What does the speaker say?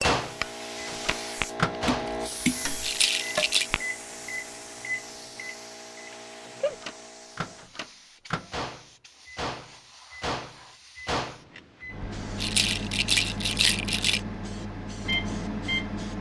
(no speech)